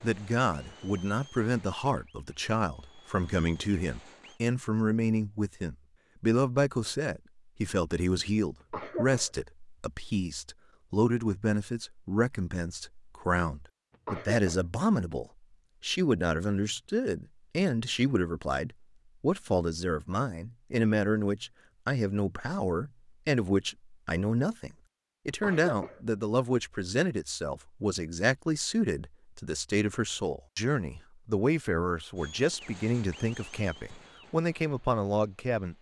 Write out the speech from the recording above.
that God would not prevent the heart of the child from coming to him and from remaining with him. Beloved by Cosette, he felt that he was healed, rested, appeased, loaded with benefits, recompensed, crowned. But that is abominable. She would not have understood, and she would have replied, "What fault is there of mine in a matter in which I have no power and of which I know nothing?" It turned out that the love which presented itself was exactly suited to the state of her soul. Journey. The wayfarers were just beginning to think of camping when they came upon a log cabin